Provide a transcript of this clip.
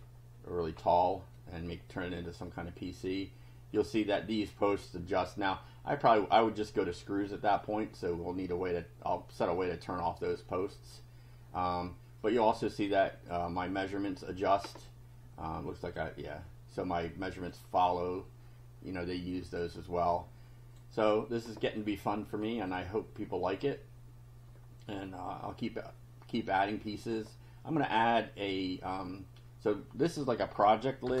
really tall and turn it into some kind of PC, you'll see that these posts adjust. Now, I would just go to screws at that point, so we'll need I'll set a way to turn off those posts. But you'll also see that my measurements adjust. Looks like so my measurements follow. You know, they use those as well. So this is getting to be fun for me, and I hope people like it. And I'll keep adding pieces. I'm going to add a so this is like a project list.